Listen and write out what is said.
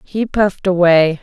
He puffed away.